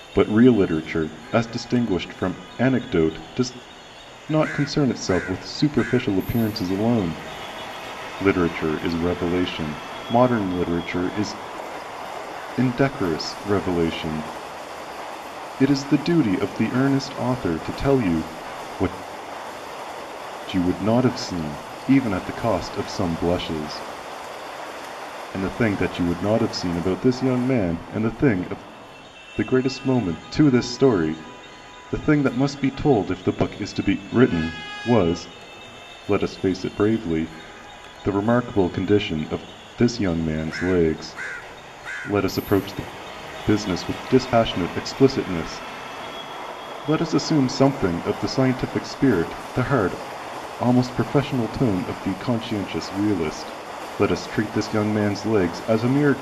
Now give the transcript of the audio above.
But real literature, as distinguished from anecdote, does not concern itself with superficial appearances alone. Literature is revelation. Modern literature is indecorous revelation. It is the duty of the earnest author to tell you what you would not have seen, even at the cost of some blushes. And the thing that you would not have seen about this young man, and the thing of the greatest moment to this story, the thing that must be told if the book is to be written, was, let us face it bravely, the remarkable condition of this young man's legs. Let us approach the business with dispassionate explicitness. Let us assume something of the scientific spirit, the hard, almost professional tone of the conscientious realist. Let us treat this young man's legs as a mere